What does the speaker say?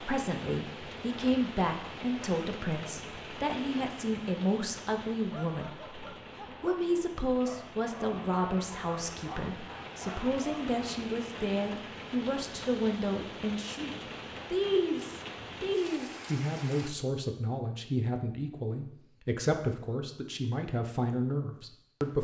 Presently, he came back and told the prince that he had seen a most ugly woman, whom he supposed was the robber's housekeeper. Supposing that she was there, he rushed to the window and shrieked, "Thieves! Thieves!" He had no source of knowledge he hadn't equally, except, of course, that she might have finer nerves.